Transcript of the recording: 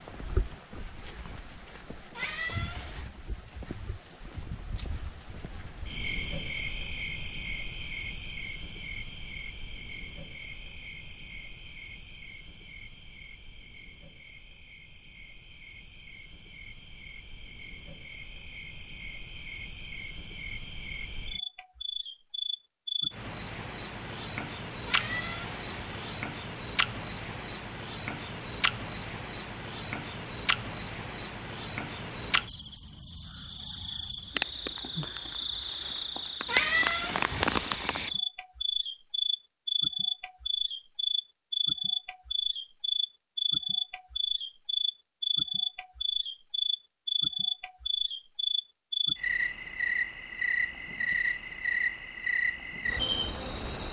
(no speech)